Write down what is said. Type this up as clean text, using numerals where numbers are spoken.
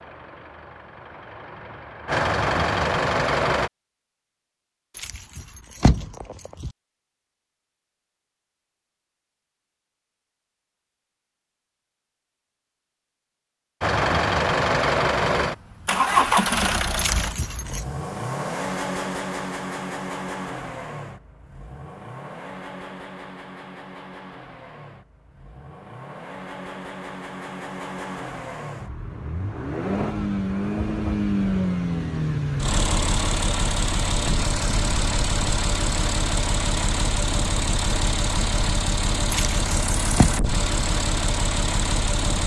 (no speech)